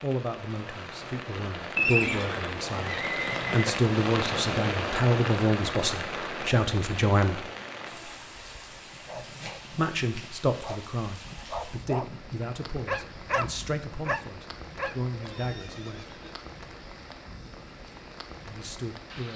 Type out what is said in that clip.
all about the motorhouse, Street with London, door gurgling inside, and still the voice of Sir Daniel towered above all this bustle, shouting for Joanna. Matcham stopped with a cry, but Dick, without a pause, went straight upon the front, drawing his dagger as he went. And he stood irresolute.